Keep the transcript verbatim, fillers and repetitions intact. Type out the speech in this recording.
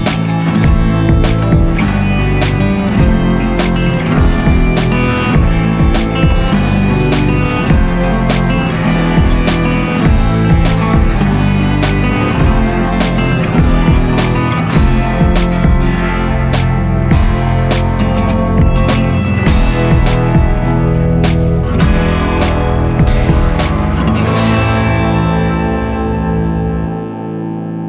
(no speech)